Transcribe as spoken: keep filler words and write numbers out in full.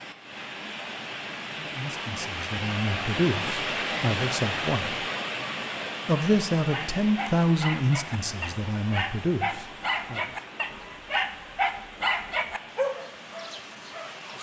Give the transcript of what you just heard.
Instances that I may produce, I will set one. Of this, out of ten thousand instances that I may produce, I will